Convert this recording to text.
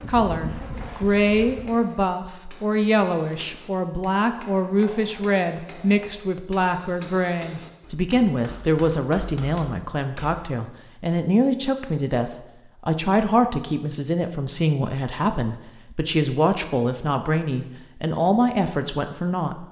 Color, gray or buff or yellowish or black or rufous red mixed with black or gray. To begin with, there was a rusty nail in my clam cocktail, and it nearly choked me to death. I tried hard to keep Mrs. Innet from seeing what had happened, but she is watchful if not brainy, and all my efforts went for naught.